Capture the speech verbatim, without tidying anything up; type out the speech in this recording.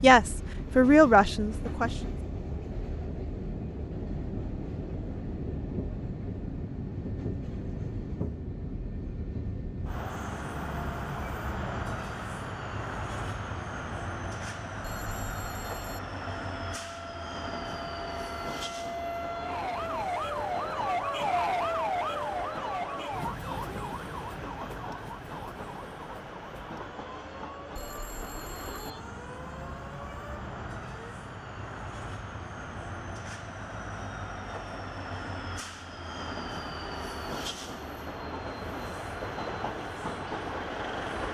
Yes, for real Russians, the question...